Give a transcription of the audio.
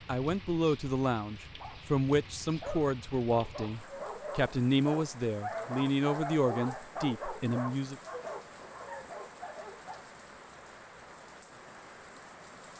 I went below to the lounge, from which some chords were wafting. Captain Nemo was there, leaning over the organ, deep in a music.